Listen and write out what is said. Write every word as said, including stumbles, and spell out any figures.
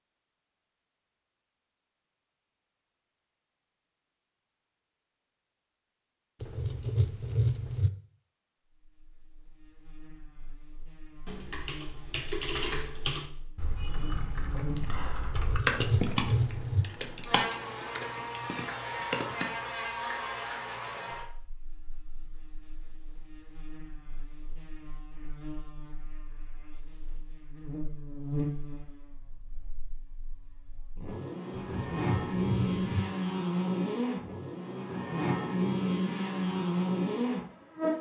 (no speech)